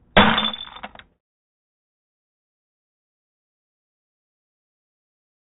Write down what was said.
(no speech)